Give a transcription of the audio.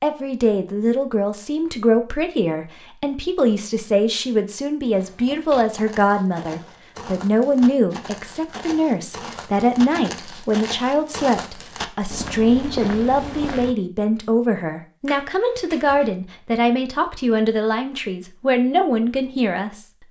Every day the little girl seemed to grow prettier, and people used to say she would soon be as beautiful as her godmother. But no one knew, except the nurse, that at night, when the child slept, a strange and lovely lady bent over her. "Now come into the garden, that I may talk to you under the lime trees, where no one can hear us."